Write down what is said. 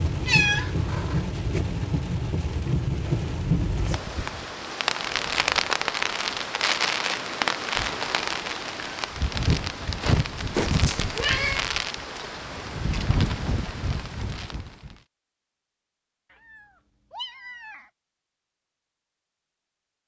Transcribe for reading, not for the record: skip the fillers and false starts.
(no speech)